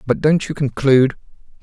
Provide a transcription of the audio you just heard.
But don't you conclude